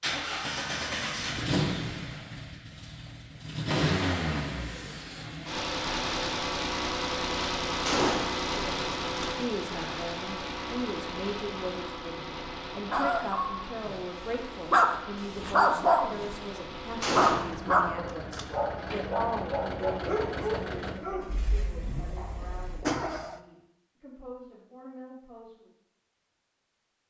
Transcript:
He is my friend, and he has made the voyage for me. And Turcotte and Carol were grateful when he divulged that Paris was a capital city as Minneapolis. Yet all who lived in Alexandria felt the privilege by moving around in the big city, composed of ornamental posts with